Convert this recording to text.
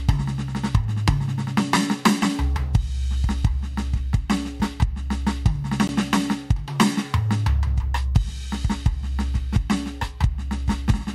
(no speech)